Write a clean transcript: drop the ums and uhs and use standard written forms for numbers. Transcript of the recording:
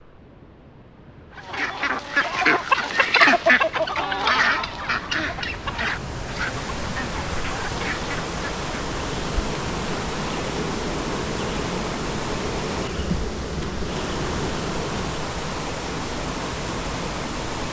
(no speech)